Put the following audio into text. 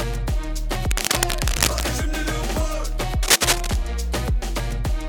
(no speech)